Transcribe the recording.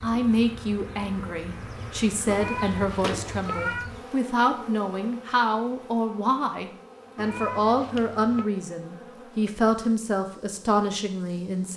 "I make you angry," she said, and her voice trembled, without knowing how or why. And for all her unreason, he felt himself astonishingly insensible.